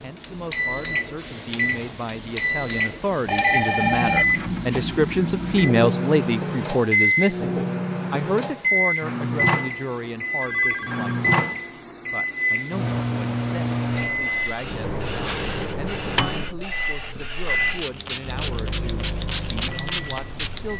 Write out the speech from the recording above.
hence the most ardent search being made by the Italian authorities into the matter, and descriptions of females lately reported as missing. I heard the coroner addressing the jury in hard businesslike tones, but I know not what he said. Please drag that boat out, and the combined police forces of Europe would, in an hour or two, be on the watch for children